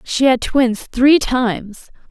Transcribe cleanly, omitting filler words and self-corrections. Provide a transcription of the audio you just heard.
She had twins 3 times.